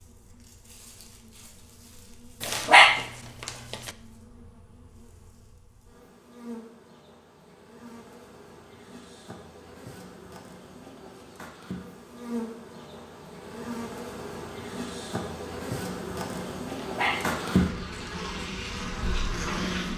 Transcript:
(no speech)